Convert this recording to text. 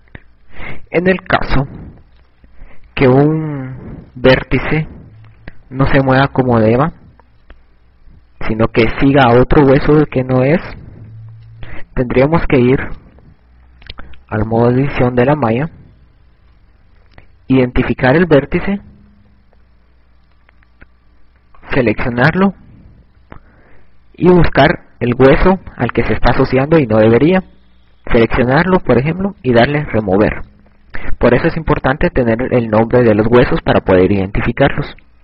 En el caso que un vértice no se mueva como deba, sino que siga a otro hueso que no es, tendríamos que ir al modo de edición de la malla, identificar el vértice, seleccionarlo y buscar el hueso al que se está asociando y no debería. Seleccionarlo, por ejemplo, y darle remover. Por eso es importante tener el nombre de los huesos para poder identificarlos.